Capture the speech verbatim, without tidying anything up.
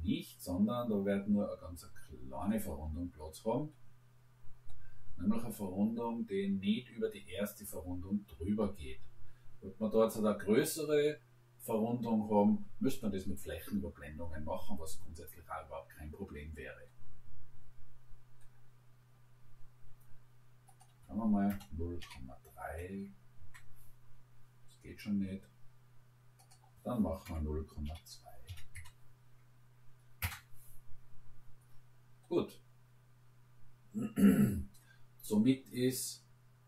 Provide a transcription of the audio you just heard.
nicht, sondern da wird nur eine ganz kleine Verrundung Platz haben. Nämlich eine Verrundung, die nicht über die erste Verrundung drüber geht. Wenn wir da jetzt eine größere Verrundung haben, müsste man das mit Flächenüberblendungen machen, was grundsätzlich auch überhaupt kein Problem wäre. Schauen wir mal, null Komma drei, das geht schon nicht, dann machen wir null Komma zwei. Gut, somit ist